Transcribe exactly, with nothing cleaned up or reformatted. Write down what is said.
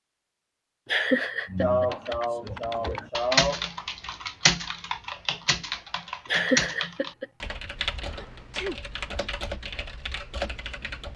So, so, so, so.